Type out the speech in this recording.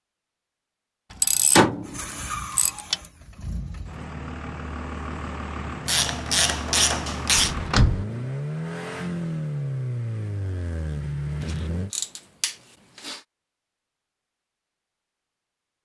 (no speech)